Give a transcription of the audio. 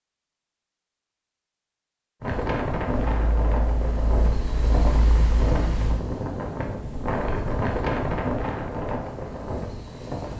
(no speech)